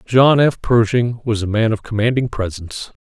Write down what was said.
John F. Pershing was a man of commanding presence.